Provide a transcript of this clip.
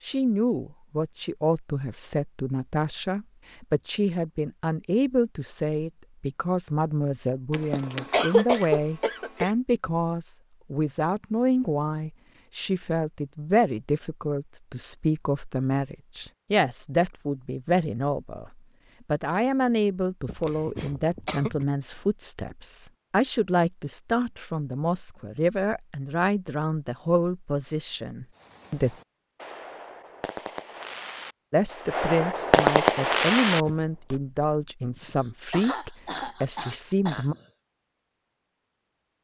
She knew what she ought to have said to Natasha, but she had been unable to say it because Mademoiselle Bourienne was in the way, and because, without knowing why, she felt it very difficult to speak of the marriage. Yes, that would be very noble, but I am unable to follow in that gentleman's footsteps. I should like to start from the Moskva River and ride round the whole position, lest the prince might at any moment indulge in some freak, as he seemed